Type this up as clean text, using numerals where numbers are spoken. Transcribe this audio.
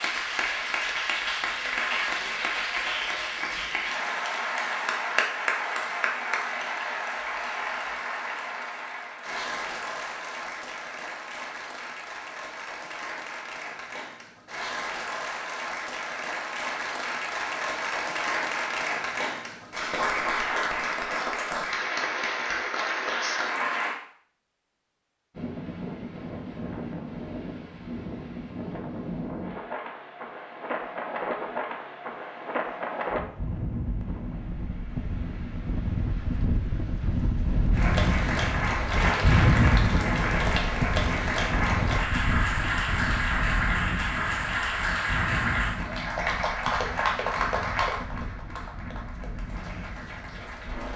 (no speech)